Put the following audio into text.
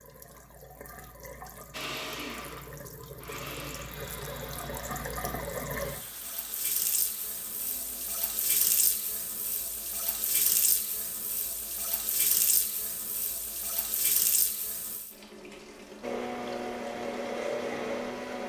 (no speech)